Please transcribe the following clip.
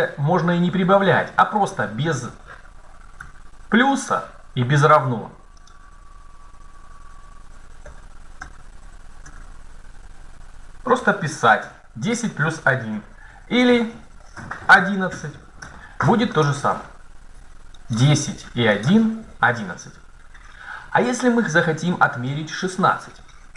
можно и не прибавлять, а просто без плюса и без равно. Просто писать 10 плюс 1 или 11. Будет то же самое. 10 и 1 – 11. А если мы захотим отмерить 16?